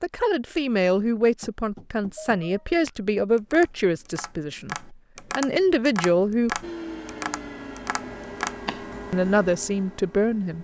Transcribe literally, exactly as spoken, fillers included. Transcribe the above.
The coloured female who waits upon Kansani appears to be of a virtuous disposition. An individual who and another seemed to burn him.